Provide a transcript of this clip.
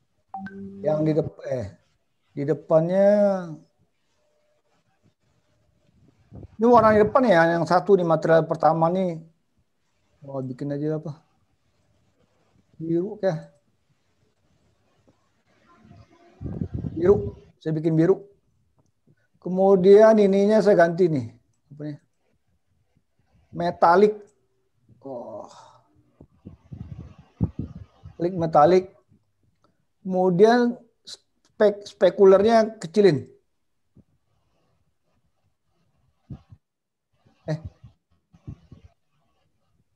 Yang di depannya ini warna di depan ya, yang satu di material pertama nih. Mau bikin aja apa? Biru kah? Biru, saya bikin biru. Kemudian ininya saya ganti nih. Apa nih? Metalik. Klik metalik. Kemudian spekulernya kecilin.